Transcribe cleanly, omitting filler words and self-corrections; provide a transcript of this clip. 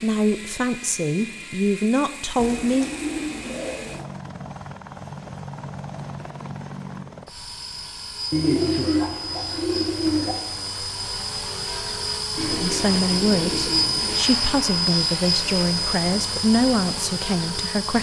Now, Fancy, you've not told me. In so many words, she puzzled over this during prayers, but no answer came to her question.